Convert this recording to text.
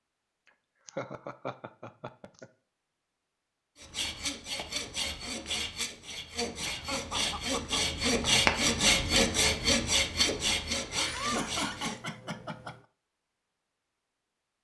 (no speech)